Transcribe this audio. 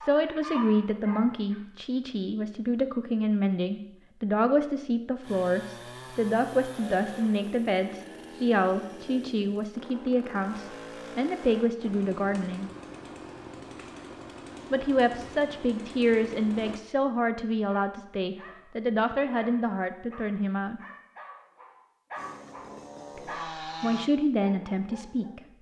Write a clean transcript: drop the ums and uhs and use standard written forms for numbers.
So it was agreed that the monkey, Chi-Chi, was to do the cooking and mending, the dog was to sweep the floors, the duck was to dust and make the beds, the owl, Choo-Choo, was to keep the accounts, and the pig was to do the gardening. But he wept such big tears and begged so hard to be allowed to stay that the doctor hadn't the heart to turn him out. Why should he then attempt to speak?